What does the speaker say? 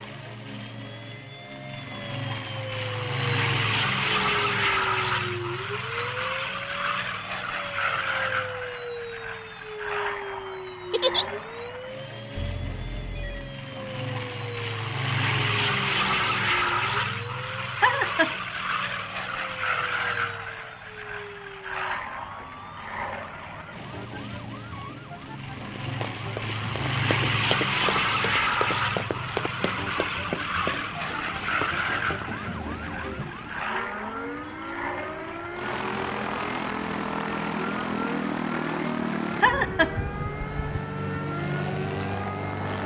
(no speech)